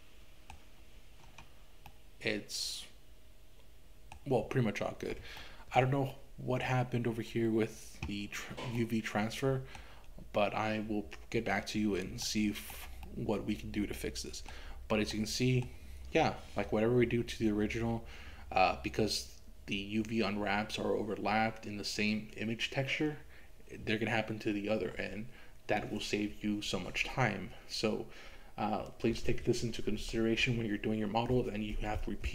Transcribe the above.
it's, well, pretty much all good. I don't know what happened over here with the UV transfer, but I will get back to you and see what we can do to fix this. But as you can see, yeah, like whatever we do to the original, because the UV unwraps are overlapped in the same image texture, they're gonna happen to the other, and that will save you so much time. So please take this into consideration when you're doing your models and you have to repeat